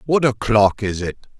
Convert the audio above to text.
What o'clock is it?